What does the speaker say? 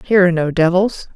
Here are no devils.